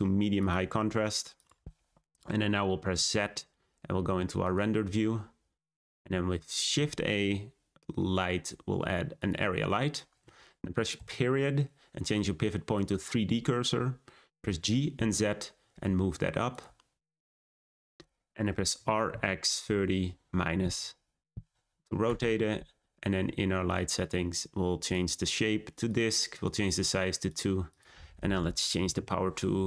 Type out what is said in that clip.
to medium high contrast. And then now we'll press Z and we'll go into our rendered view. And then with Shift A light, we'll add an area light. Then press period and change your pivot point to 3D cursor. Press G and Z and move that up. And then press RX30- to rotate it. And then in our light settings, we'll change the shape to disk. We'll change the size to 2. And then let's change the power to